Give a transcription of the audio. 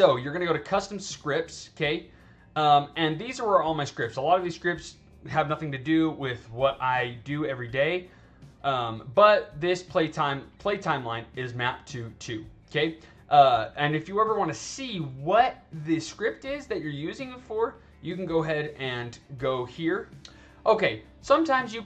So you're going to go to custom scripts, okay? And these are where all my scripts. A lot of these scripts have nothing to do with what I do every day. But this play timeline is mapped to 2, okay? And if you ever want to see what the script is that you're using it for, you can go ahead and go here. Okay, sometimes you